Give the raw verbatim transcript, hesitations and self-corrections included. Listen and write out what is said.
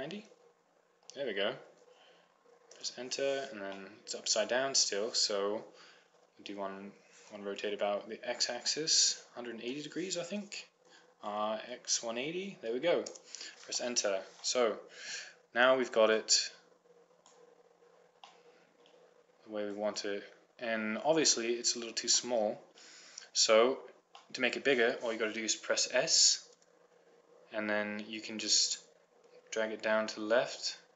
ninety. There we go. Press enter, and then it's upside down still, so we do one, one rotate about the x-axis, one hundred eighty degrees I think. Uh, x one eighty, there we go. Press enter. So now we've got it the way we want it, and obviously it's a little too small, so to make it bigger all you got to do is press S, and then you can just drag it down to the left